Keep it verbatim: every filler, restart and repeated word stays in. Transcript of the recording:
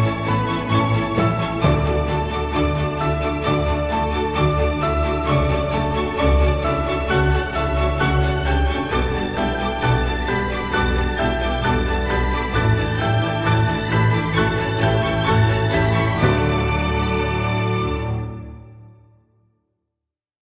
(no speech)